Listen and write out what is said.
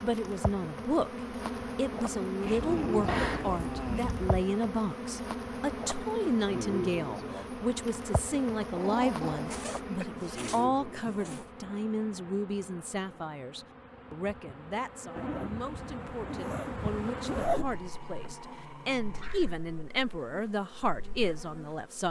But it was not a book. It was a little work of art that lay in a box. A toy nightingale, which was to sing like a live one, but it was all covered with diamonds, rubies, and sapphires. I reckon that's the most important on which the heart is placed. And even in an emperor, the heart is on the left side.